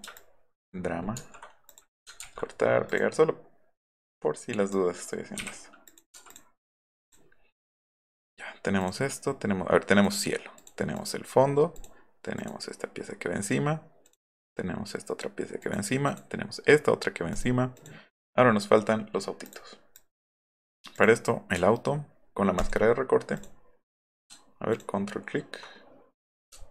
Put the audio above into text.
Drama. Cortar, pegar, solo por si las dudas estoy haciendo esto. Ya, tenemos esto, tenemos cielo. Tenemos el fondo, tenemos esta pieza que va encima, tenemos esta otra pieza que va encima, tenemos esta otra que va encima. Ahora nos faltan los autitos. Para esto, el auto con la máscara de recorte. A ver, control clic.